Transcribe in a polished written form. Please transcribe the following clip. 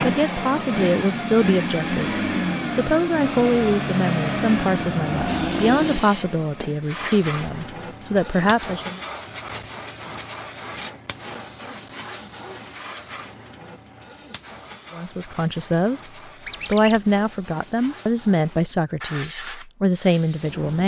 but yet possibly it will still be objective. Suppose I wholly lose the memory of some parts of my life, beyond the possibility of retrieving them, so that perhaps I should... once was conscious of, though I have now forgot them. What is meant by Socrates, or the same individual man?